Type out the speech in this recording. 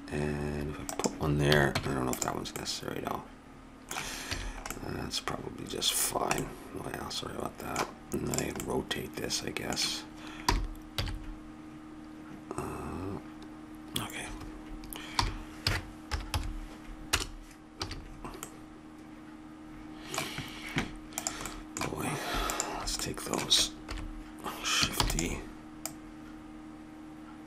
And if I put one there, I don't know if that one's necessary though. That's probably just fine. Oh yeah, sorry about that. And then I rotate this, I guess. Okay. Boy, let's take those. Shifty.